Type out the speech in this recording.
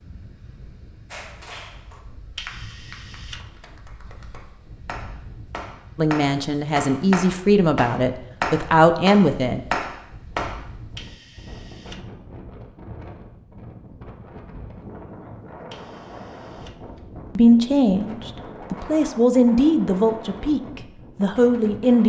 Mansion has an easy freedom about it, without and within. Been changed. The place was indeed the Vulture Peak, the holy Indian